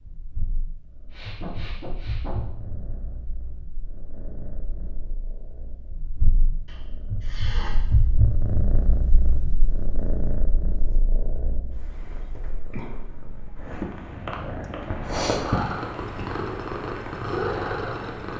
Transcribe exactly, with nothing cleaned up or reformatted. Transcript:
(no speech)